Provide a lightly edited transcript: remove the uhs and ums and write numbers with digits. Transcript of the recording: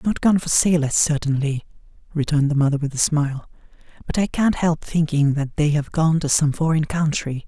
"Not gone for sailors, certainly," returned the mother with a smile, "but I can't help thinking that they have gone to some foreign country.